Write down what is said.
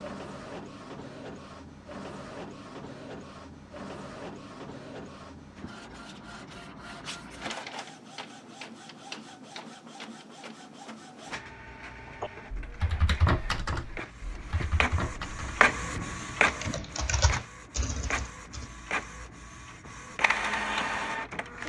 (no speech)